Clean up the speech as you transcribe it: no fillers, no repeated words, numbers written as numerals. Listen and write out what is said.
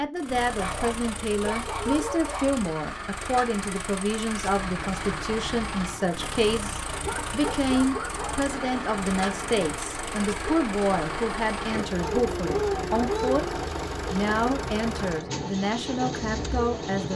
At the death of President Taylor, Mr. Fillmore, according to the provisions of the Constitution in such case, became President of the United States, and the poor boy who had entered Beaufort on foot now entered the national capital as the